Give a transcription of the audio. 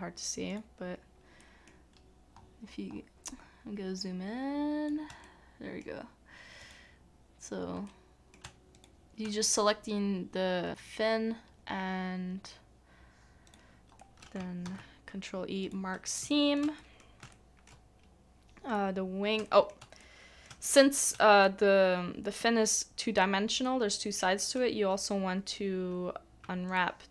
hard to see, but if you go zoom in, there we go. So you're just selecting the fin and then Control E, mark seam. The wing, since the fin is 2-dimensional, there's 2 sides to it, you also want to unwrap